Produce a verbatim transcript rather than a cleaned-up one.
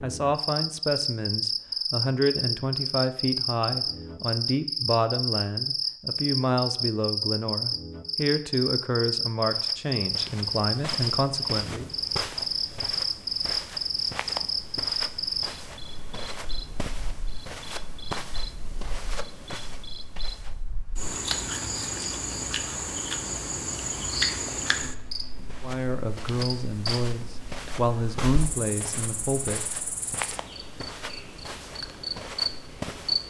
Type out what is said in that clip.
I saw fine specimens a hundred and twenty-five feet high on deep bottom land a few miles below Glenora. Here too occurs a marked change in climate and consequently choir of girls and boys, while his own place in the pulpit